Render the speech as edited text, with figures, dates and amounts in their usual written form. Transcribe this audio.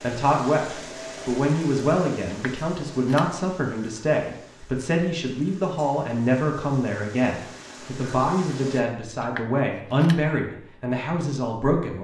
And Todd wept, but when he was well again, the Countess would not suffer him to stay, but said he should leave the hall and never come there again, with the bodies of the dead beside the way, unburied, and the houses all broken